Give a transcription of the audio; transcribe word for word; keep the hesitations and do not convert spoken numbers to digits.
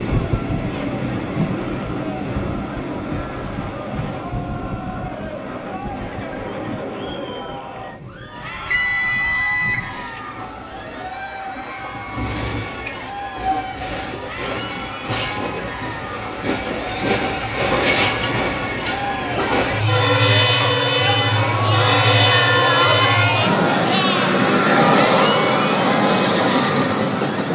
(no speech)